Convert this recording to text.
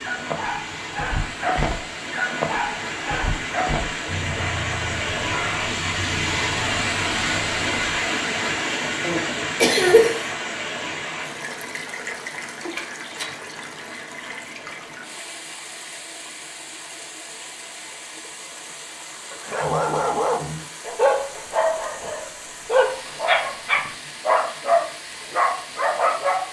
(no speech)